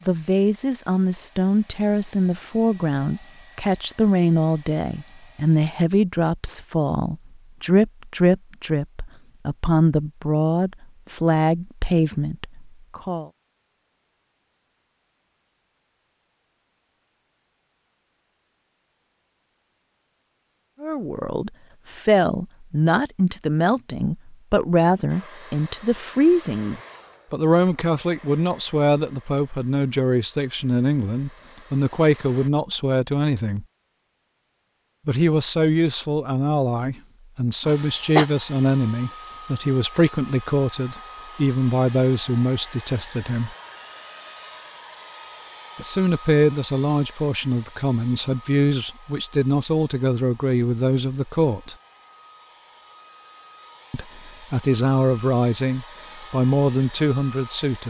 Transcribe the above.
The vases on the stone terrace in the foreground catch the rain all day, and the heavy drops fall, drip, drip, drip, upon the broad flagged pavement called her world fell not into the melting, but rather into the freezing. But the Roman Catholic would not swear that the Pope had no jurisdiction in England, and the Quaker would not swear to anything. But he was so useful an ally, and so mischievous an enemy, that he was frequently courted, even by those who most detested him. It soon appeared that a large portion of the Commons had views which did not altogether agree with those of the court. At his hour of rising, by more than 200 suitors.